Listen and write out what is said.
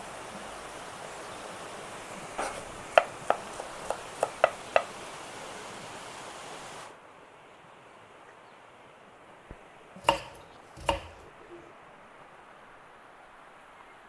(no speech)